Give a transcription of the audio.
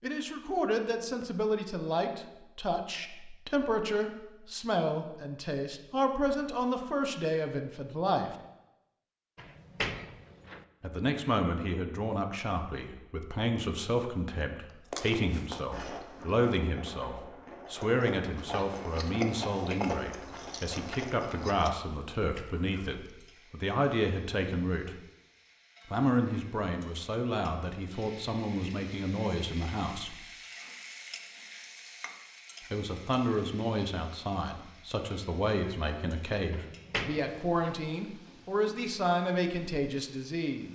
It is recorded that sensibility to light, touch, temperature, smell, and taste are present on the first day of infant life. At the next moment he had drawn up sharply, with pangs of self-contempt, hating himself, loathing himself, swearing at himself for a mean-souled ingrate, as he kicked up the grass and the turf beneath it. But the idea had taken root. Clamour in his brain was so loud that he thought someone was making a noise in the house. There was a thunderous noise outside, such as the waves make in a cave. Be it quarantine, or is the sign of a contagious disease.